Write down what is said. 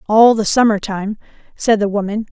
all the summertime," said the woman.